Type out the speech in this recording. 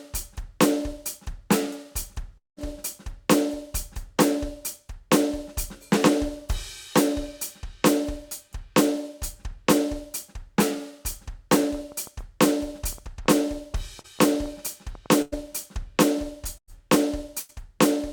(no speech)